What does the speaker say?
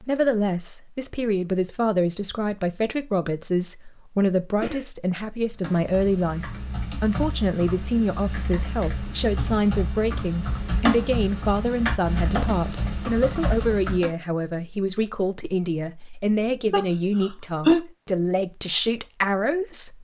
Nevertheless, this period with his father is described by Frederick Roberts as one of the brightest and happiest of my early life. Unfortunately, the senior officer's health showed signs of breaking, and again father and son had to part. In a little over a year, however, he was recalled to India, and there given a unique task: to shoot arrows.